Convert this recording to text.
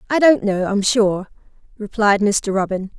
"I don't know, I'm sure," replied Mr. Robin.